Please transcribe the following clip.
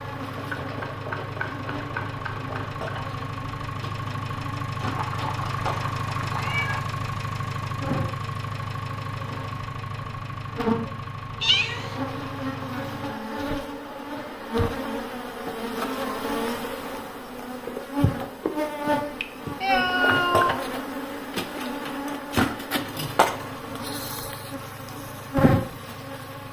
(no speech)